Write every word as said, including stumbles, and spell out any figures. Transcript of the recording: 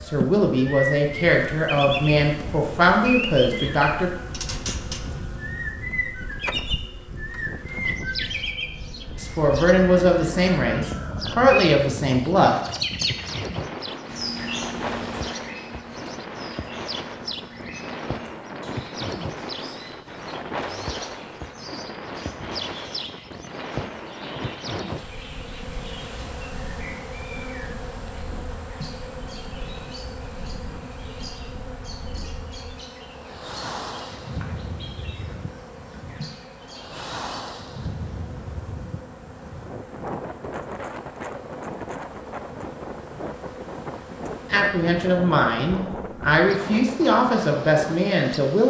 Sir Willoughby was a character of man profoundly opposed to Doctor for Vernon was of the same race, partly of the same blood. Apprehension of mind, I refused the office of best man to Will